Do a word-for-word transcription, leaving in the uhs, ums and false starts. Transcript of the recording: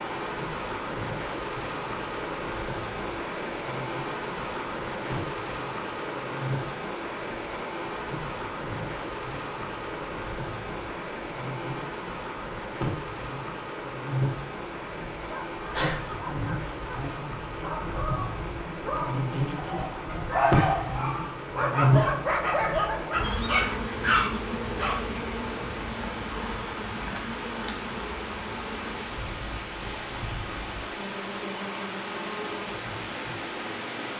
(no speech)